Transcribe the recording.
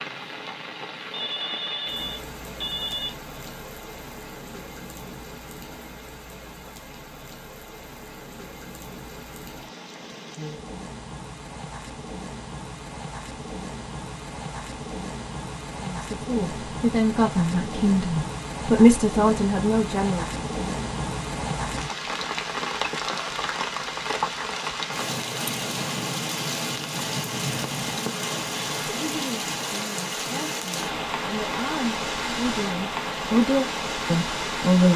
Who then governed that kingdom. But Mr. Thornton had no general.